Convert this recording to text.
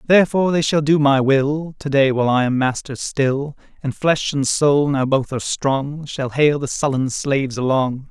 Therefore they shall do my will, today while I am master still, and flesh and soul, now both are strong, shall hail the sullen slaves along.